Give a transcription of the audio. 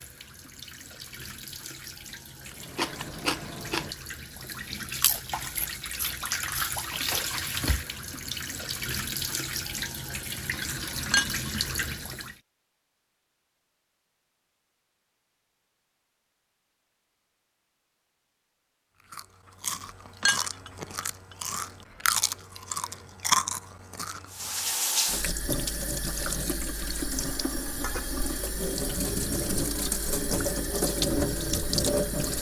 (no speech)